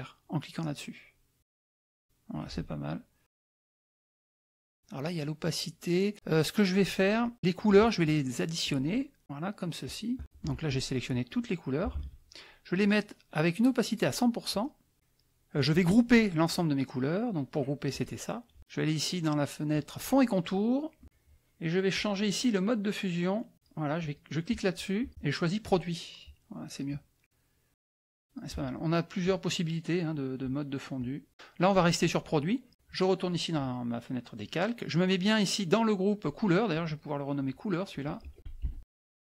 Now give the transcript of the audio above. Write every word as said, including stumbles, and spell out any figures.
en cliquant là-dessus. Voilà, c'est pas mal. Alors là, il y a l'opacité. Euh, ce que je vais faire, les couleurs, je vais les additionner. Voilà, comme ceci. Donc là, j'ai sélectionné toutes les couleurs. Je vais les mettre avec une opacité à cent pour cent. Euh, je vais grouper l'ensemble de mes couleurs. Donc pour grouper, c'était ça. Je vais aller ici dans la fenêtre fond et contour. Et je vais changer ici le mode de fusion. Voilà, je, vais, je clique là-dessus et je choisis produit. Voilà, c'est mieux. Ouais, c'est pas mal. On a plusieurs possibilités hein, de, de mode de fondu. Là, on va rester sur produit. Je retourne ici dans ma fenêtre des calques. Je me mets bien ici dans le groupe couleur. D'ailleurs, je vais pouvoir le renommer couleur, celui-là.